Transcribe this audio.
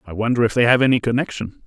I wonder if they have any connection.